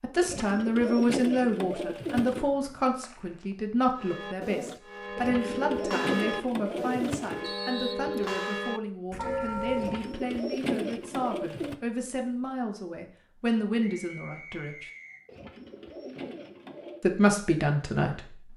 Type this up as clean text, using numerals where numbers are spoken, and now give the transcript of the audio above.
At this time the river was in low water, and the falls consequently did not look their best, but in flood time they form a fine sight, and the Thunder River falling water can then be plainly heard at Tsavo, over 7 miles away, when the wind is in the right direction. That must be done tonight.